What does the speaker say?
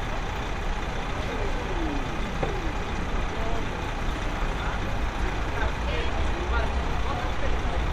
(no speech)